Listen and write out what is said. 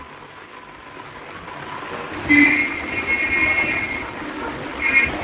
(no speech)